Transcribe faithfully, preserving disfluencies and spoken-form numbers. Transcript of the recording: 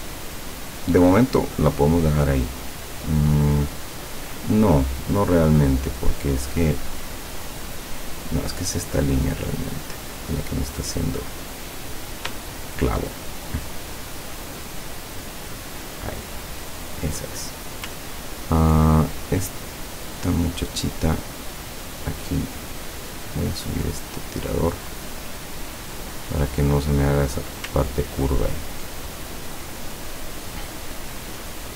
De momento la podemos dejar ahí. Mm, no, no realmente, porque es que no, es que es esta línea realmente la que me está haciendo clavo. Ahí, esa es. Uh, esta muchachita aquí, voy a subir este tirador para que no se me haga esa parte curva ahí.